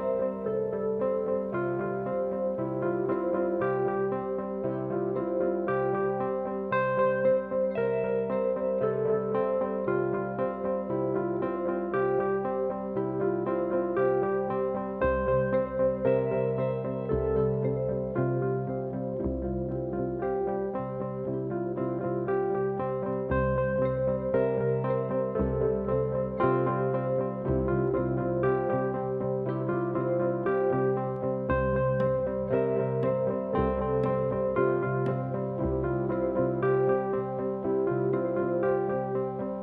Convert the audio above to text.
(no speech)